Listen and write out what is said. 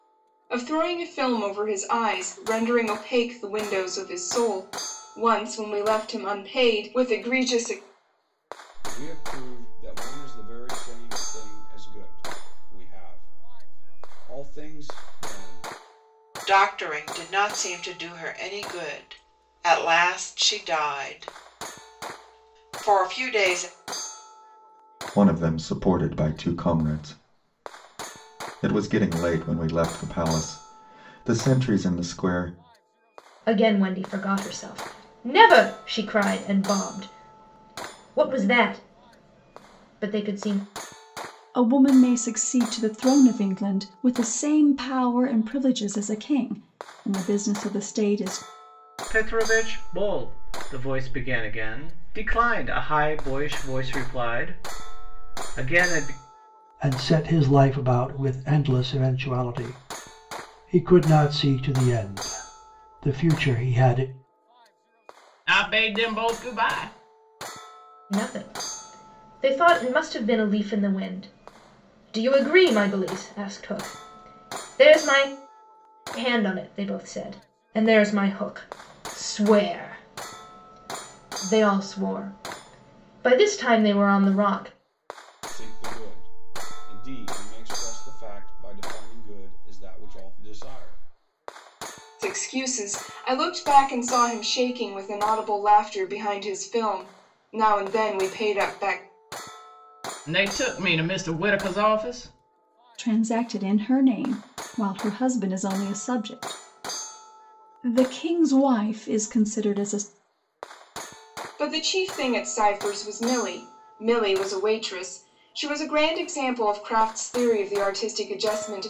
of throwing a film over his eyes, rendering opaque the windows of his soul. Once, when we left him unpaid, with egregious... We have proved that one is the very same thing as good. We have. All things known. Doctoring did not seem to do her any good. At last she died. For a few days... One of them supported by 2 comrades. It was getting late when we left the palace. The sentries in the square... Again Wendy forgot herself. "Never!" she cried and bobbed. What was that? But they could see... A woman may succeed to the throne of England with the same power and privileges as a king, and the business of the state is... Petrovich Bol, the voice began again. Declined, a high, boyish voice replied. Again and set his life about with endless eventuality. He could not see to the end. The future he had it. I bade them both goodbye. Nothing. They thought it must have been a leaf in the wind. "Do you agree, my bullies?" asked Hook. "There's my hand on it," they both said. "And there's my hook. Swear." They all swore. By this time they were on the rock. Seek the good. Indeed, we may express the fact by defining good as that which all desire. Excuses, I looked back and saw him shaking with inaudible laughter behind his film. Now and then we paid up back. And they took me to Mr. Whitaker's office. Transacted in her name, while her husband is only a subject. The king's wife is considered as a... But the chief thing at Cypher's was Millie. Millie was a waitress. She was a grand example of Kraft's theory of the artistic adjustment